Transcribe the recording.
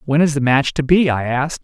"When is the match to be?" I asked.